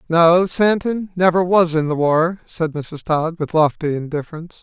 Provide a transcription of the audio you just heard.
"No, Santon never was in the war," said Mrs. Todd with lofty indifference.